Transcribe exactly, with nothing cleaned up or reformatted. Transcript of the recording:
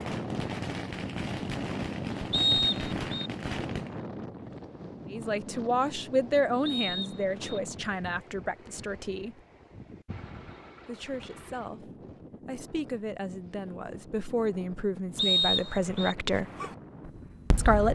These like to wash with their own hands their choice china after breakfast or tea. The church itself, I speak of it as it then was, before the improvements made by the present rector. Scarlet.